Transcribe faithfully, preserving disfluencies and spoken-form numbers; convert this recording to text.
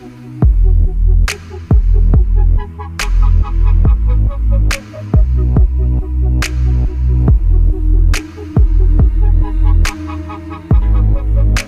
(no speech)